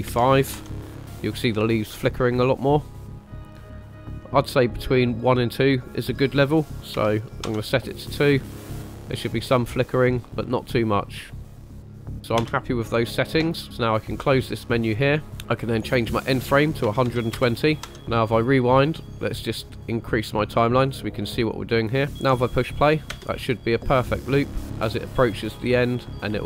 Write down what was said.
5, you'll see the leaves flickering a lot more. I'd say between 1 and 2 is a good level, so I'm going to set it to 2. There should be some flickering, but not too much. So I'm happy with those settings. So now I can close this menu here. I can then change my end frame to 120. Now if I rewind, let's just increase my timeline so we can see what we're doing here. Now if I push play, that should be a perfect loop as it approaches the end, and it